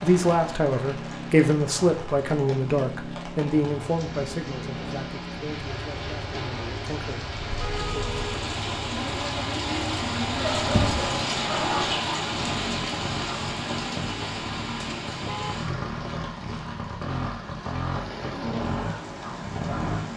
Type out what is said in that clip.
These last, however, gave them the slip by coming in the dark, and being informed by signals of the fact that the village was left after them.